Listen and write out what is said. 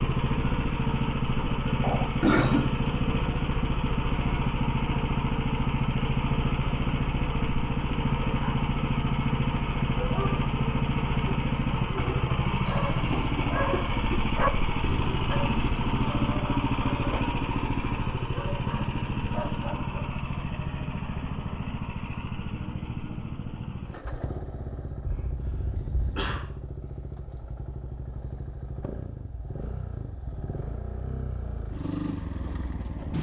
(no speech)